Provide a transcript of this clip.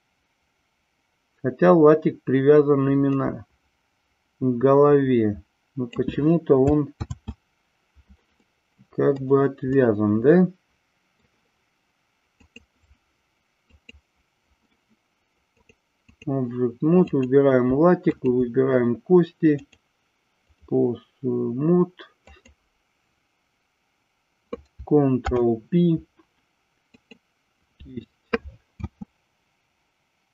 Хотя латик привязан именно к голове. Но почему-то он как бы отвязан, да? Object Mode. Выбираем латик, выбираем кости. Pose Mode. Ctrl-P.